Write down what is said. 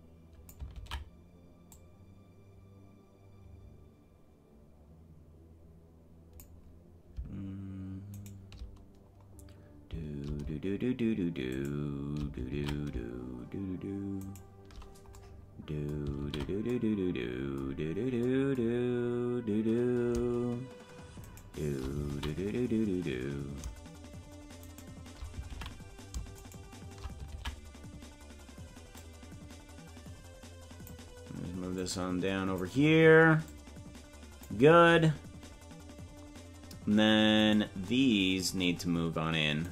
Let's move this on down over here. Good. And then these need to move on in.